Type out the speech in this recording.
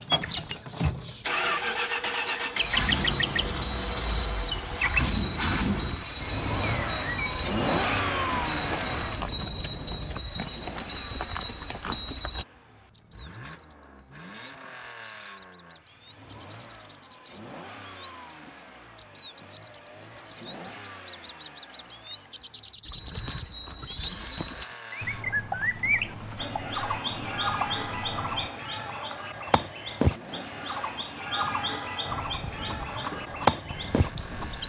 (no speech)